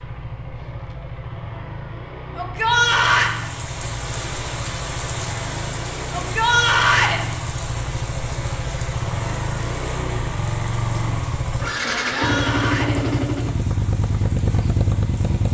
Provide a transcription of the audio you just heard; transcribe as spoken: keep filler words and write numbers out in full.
Oh God! Oh God!